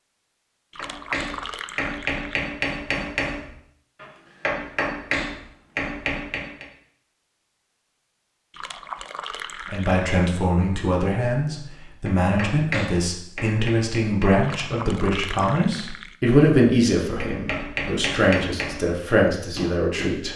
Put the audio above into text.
And by transforming to other hands the management of this interesting branch of the British commerce, it would have been easier for him, those strangers instead of friends, to see their retreat.